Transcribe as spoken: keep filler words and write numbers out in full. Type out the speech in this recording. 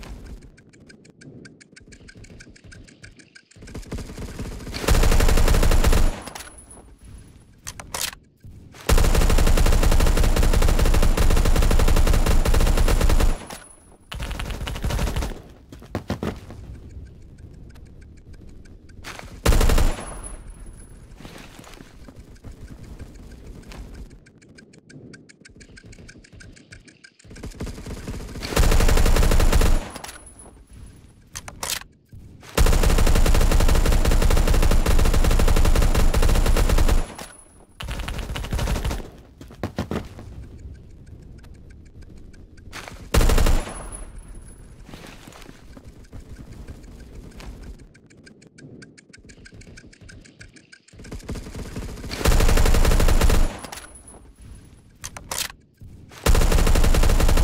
(no speech)